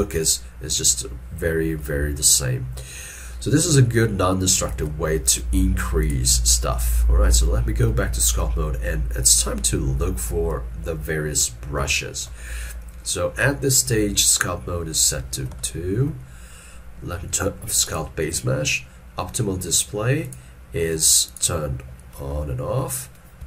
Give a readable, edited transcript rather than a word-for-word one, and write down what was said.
look is just very, very the same. So this is a good non-destructive way to increase stuff. Alright, so let me go back to sculpt mode, and it's time to look for the various brushes. So at this stage, sculpt mode is set to 2. Let me turn off sculpt base mesh. Optimal display is turned on and off.